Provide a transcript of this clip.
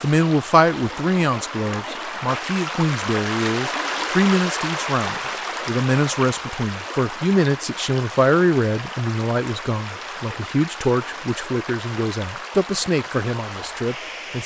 The men will fight with 3-ounce gloves. Marquis of Queensberry rules 3 minutes to each round, with a minute's rest between. For a few minutes it shone a fiery red, and then the light was gone, like a huge torch which flickers and goes out. Up a snake for him on this trip, and